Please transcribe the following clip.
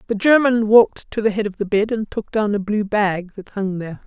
The German walked to the head of the bed and took down a blue bag that hung there.